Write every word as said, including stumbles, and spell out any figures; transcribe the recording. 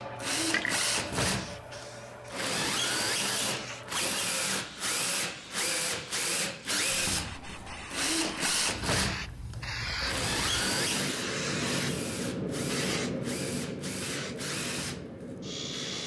(no speech)